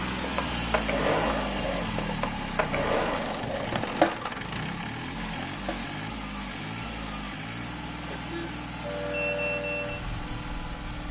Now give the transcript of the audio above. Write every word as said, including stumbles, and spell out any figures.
(no speech)